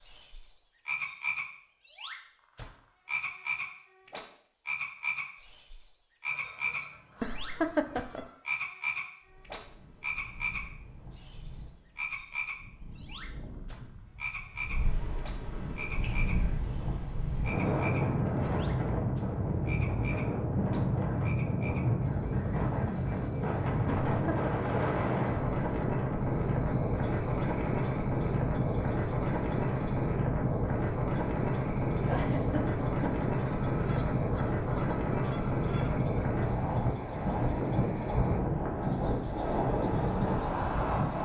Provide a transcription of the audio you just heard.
(no speech)